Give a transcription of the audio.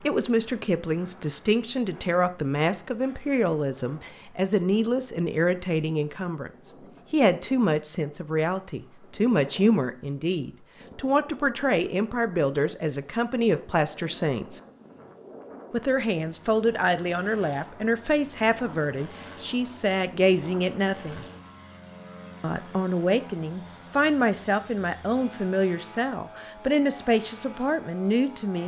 It was Mr. Kipling's distinction to tear off the mask of imperialism as a needless and irritating encumbrance. He had too much sense of reality, too much humour, indeed, to want to portray Empire Builders as a company of plaster saints. With her hands folded idly on her lap and her face half averted, she sat gazing at nothing. On awakening, find myself in my own familiar cell, but in a spacious apartment new to me